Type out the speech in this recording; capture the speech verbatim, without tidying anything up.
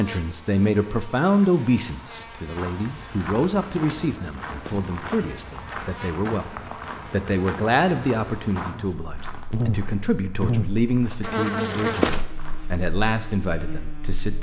entrance, they made a profound obeisance to the ladies, who rose up to receive them and told them courteously that they were welcome, that they were glad of the opportunity to oblige them, and to contribute towards relieving the fatigues of their journey, and at last invited them to sit